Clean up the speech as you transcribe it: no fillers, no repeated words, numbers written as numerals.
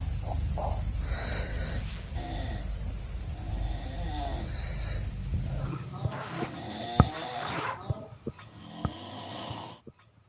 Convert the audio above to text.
(no speech)